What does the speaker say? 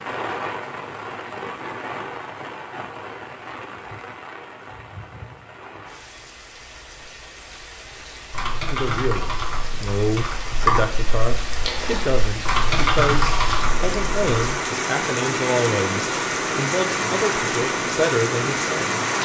No, said Dr. Carr. It doesn't, because, as a whole, half an angel always, and loves other people better than himself.